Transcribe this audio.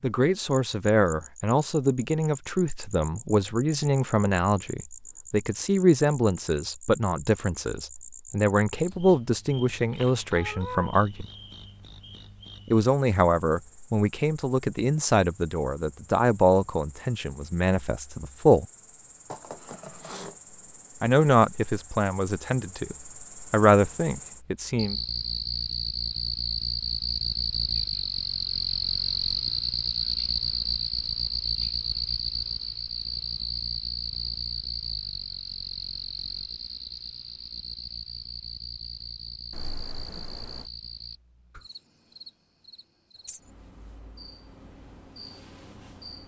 The great source of error, and also the beginning of truth to them, was reasoning from analogy. They could see resemblances, but not differences, and they were incapable of distinguishing illustration from argument. It was only, however, when we came to look at the inside of the door that the diabolical intention was manifest to the full. I know not if his plan was attended to. I rather think it seemed